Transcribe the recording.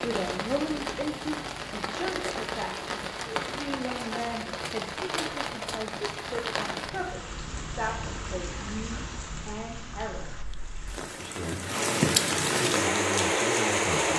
with a woman's infant, a jumps at that. The 3 young men had dignified this foot on purpose to stop both you and Ellen.